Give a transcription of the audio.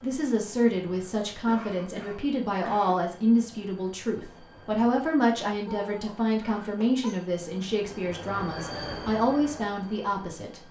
This is asserted with such confidence and repeated by all as indisputable truth. But however much I endeavored to find confirmation of this in Shakespeare's dramas, I always found the opposite.